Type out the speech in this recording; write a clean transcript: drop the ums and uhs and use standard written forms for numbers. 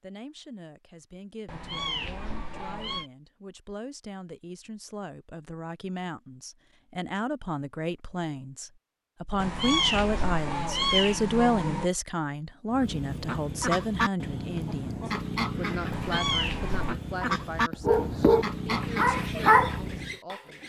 The name Chinook has been given to a warm, dry wind which blows down the eastern slope of the Rocky Mountains and out upon the Great Plains. Upon Queen Charlotte Islands, there is a dwelling of this kind large enough to hold 700 Indians. Would not be flattered by herself.